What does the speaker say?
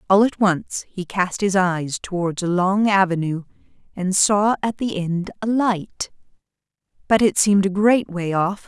All at once he cast his eyes towards a long avenue, and saw at the end a light. But it seemed a great way off,